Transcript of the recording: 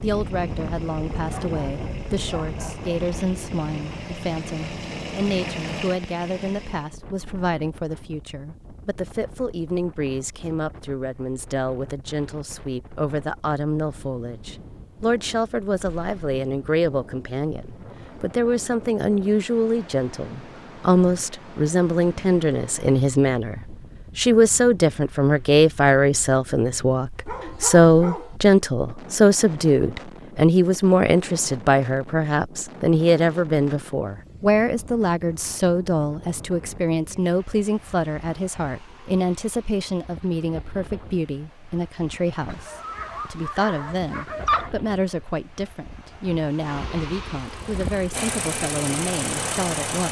The old rector had long passed away. The shorts, gaiters, and swine, the phantom, and nature, who had gathered in the past, was providing for the future. But the fitful evening breeze came up through Redmond's Dell with a gentle sweep over the autumnal foliage. Lord Shelford was a lively and agreeable companion, but there was something unusually gentle, almost resembling tenderness in his manner. She was so different from her gay, fiery self in this walk, so gentle, so subdued, and he was more interested by her, perhaps, than he had ever been before. Where is the laggard so dull as to experience no pleasing flutter at his heart in anticipation of meeting a perfect beauty in a country house? To be thought of then, but matters are quite different. You know now, and the Vicomte, who was a very sensible fellow in the main, saw it at once.